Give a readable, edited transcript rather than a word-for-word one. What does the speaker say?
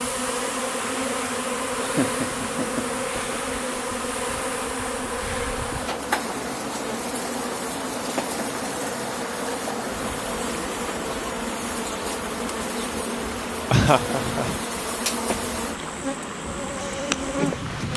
(no speech)